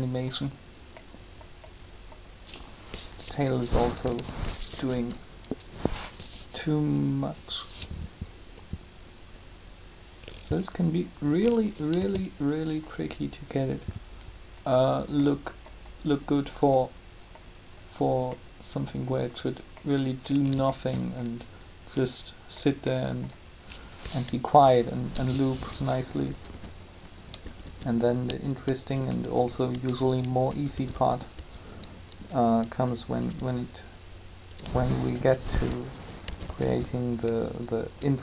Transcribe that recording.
animation. Tail is also doing too much. So this can be really tricky to get it look good for something where it should really do nothing and just sit there and be quiet and loop nicely. And then the interesting and also usually more easy part comes when we get to creating the